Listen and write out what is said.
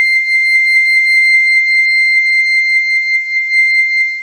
(no speech)